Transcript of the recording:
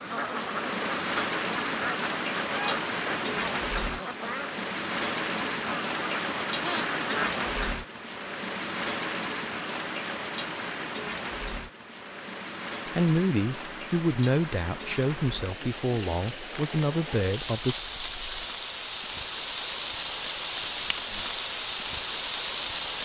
And Moody, who would no doubt show himself before long, was another bird of the